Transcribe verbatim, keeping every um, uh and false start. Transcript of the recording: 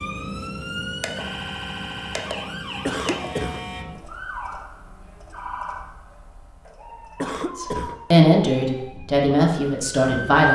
And entered, Daddy Matthew had started violence.